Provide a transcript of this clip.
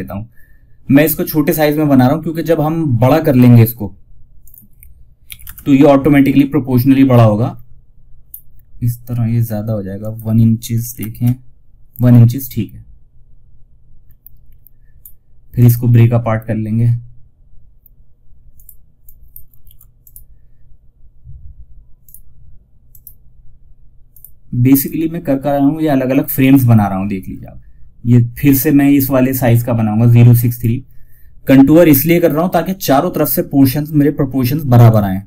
देता हूँ। मैं इसको छोटे साइज में बना रहा हूँ क्योंकि जब हम बड़ा कर लेंगे इसको तो ये ऑटोमेटिकली प्रोपोर्शनली बड़ा होगा। इस तरह ये ज्यादा हो जाएगा, 1 इंचेस देखें, 1 इंचेस ठीक है। फिर इसको ब्रेक अपार्ट कर लेंगे। बेसिकली मैं कर रहा हूँ ये अलग अलग फ्रेम्स बना रहा हूँ, देख लीजिए आप। ये फिर से मैं इस वाले साइज का बनाऊंगा 063। कंटूर इसलिए कर रहा हूँ ताकि चारों तरफ से पोर्शंस मेरे प्रोपोर्शंस बराबर आए।